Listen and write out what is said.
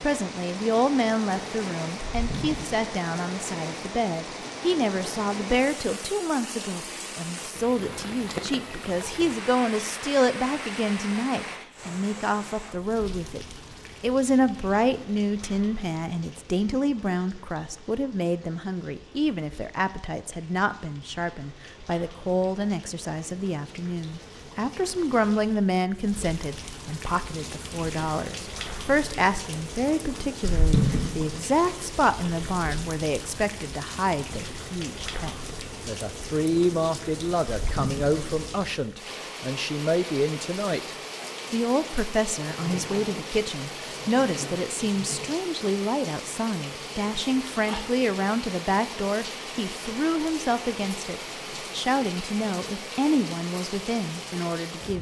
Presently the old man left the room, and Keith sat down on the side of the bed. He never saw the bear till 2 months ago, and he sold it to you cheap because he's going to steal it back again tonight and make off up the road with it. It was in a bright new tin pan, and its daintily browned crust would have made them hungry, even if their appetites had not been sharpened by the cold and exercise of the afternoon. After some grumbling, the man consented and pocketed the $4, first asking very particularly the exact spot in the barn where they expected to hide their huge pet. There's a 3-masted lugger coming over from Ushant, and she may be in tonight. The old professor, on his way to the kitchen, noticed that it seemed strangely light outside. Dashing frantically around to the back door, he threw himself against it, shouting to know if anyone was within in order to give